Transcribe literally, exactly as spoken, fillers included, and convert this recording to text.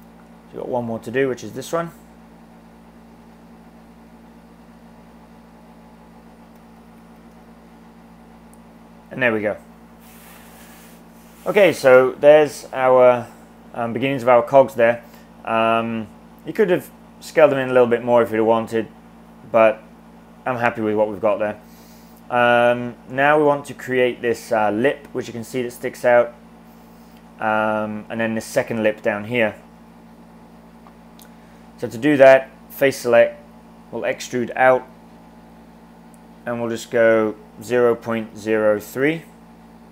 So you've got one more to do, which is this one. And there we go. Okay, so there's our um, beginnings of our cogs there. Um, you could have scaled them in a little bit more if you'd wanted, but I'm happy with what we've got there. Um, now we want to create this uh, lip, which you can see that sticks out, um, and then this second lip down here. So to do that, face select, we'll extrude out, and we'll just go zero point zero three.